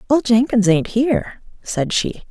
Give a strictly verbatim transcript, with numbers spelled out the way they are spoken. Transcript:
"Well, Jenkins ain't here," said she.